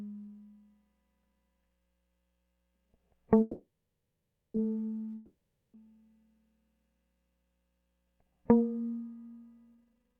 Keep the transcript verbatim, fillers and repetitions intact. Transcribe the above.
(no speech)